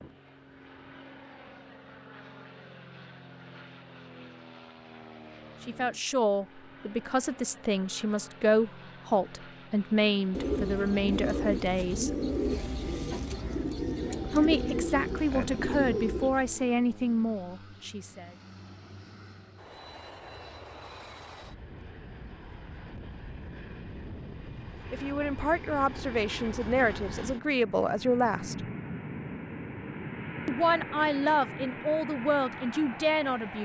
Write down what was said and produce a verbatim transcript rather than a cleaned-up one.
She felt sure that because of this thing she must go halt and maimed for the remainder of her days. "Tell me exactly what occurred before I say anything more," she said. "If you would impart your observations and narratives as agreeable as your last." "One I love in all the world, and you dare not abuse